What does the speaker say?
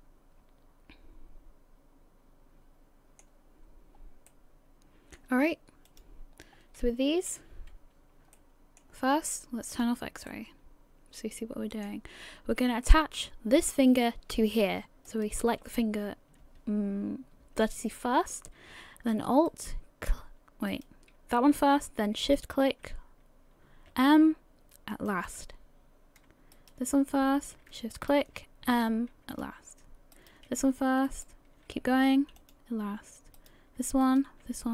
Alright, so with these, first let's turn off X-ray so you see what we're doing. We're going to attach this finger to here. So we select the finger vertice first, then that one first, then shift click M at last. This one first, shift click M at last. This one first, keep going, at last. This one,